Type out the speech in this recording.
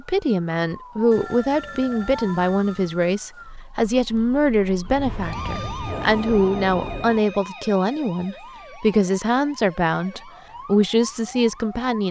Pity a man who, without being bitten by one of his race, has yet murdered his benefactor, and who, now unable to kill anyone, because his hands are bound, wishes to see his companion